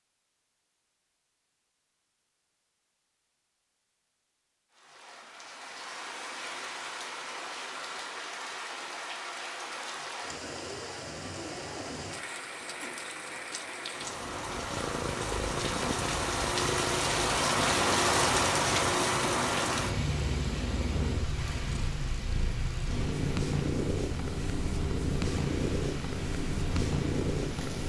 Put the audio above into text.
(no speech)